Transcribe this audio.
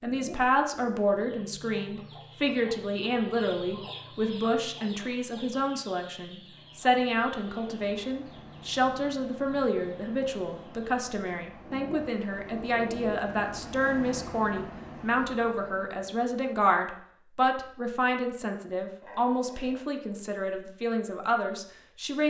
and these paths are bordered and screened, figuratively and literally, with bush and trees of his own selection, setting out in cultivation shelters of the familiar, the habitual, the customary. Sank within her at the idea of that stern Miss Corny mounted over her as resident guard; but, refined and sensitive, almost painfully considerate of the feelings of others, she raised